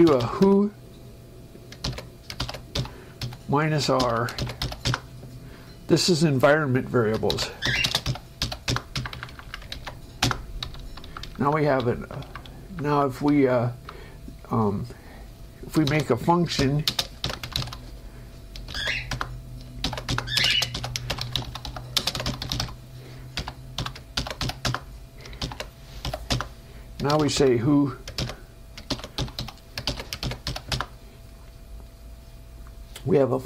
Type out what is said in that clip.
do a who minus r. This is environment variables. Now we have it. Now if we make a function now we say who we have a